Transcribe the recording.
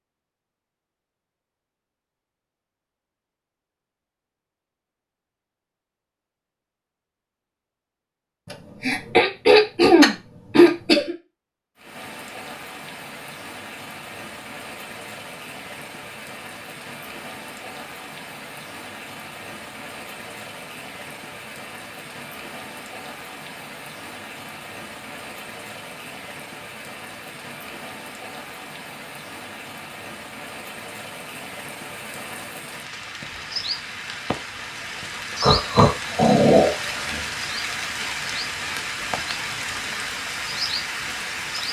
(no speech)